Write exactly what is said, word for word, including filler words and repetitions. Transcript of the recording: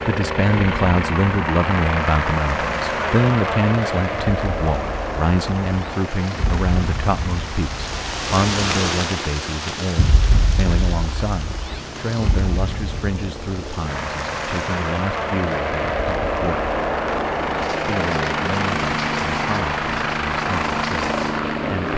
The disbanding clouds lingered lovingly about the mountains, filling the canyons like tinted water, rising and drooping around the topmost peaks, armed with their rugged bases of orange, sailing alongside, trailed their lustrous fringes through the pines as if taking the last view of their public work. Feeling the lonely and hard and